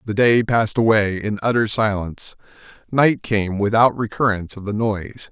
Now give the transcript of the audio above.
The day passed away in utter silence. Night came without recurrence of the noise.